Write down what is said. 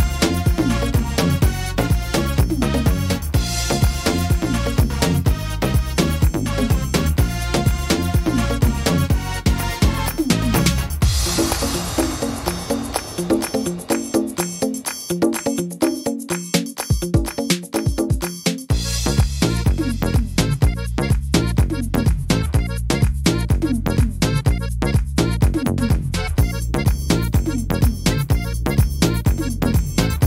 (no speech)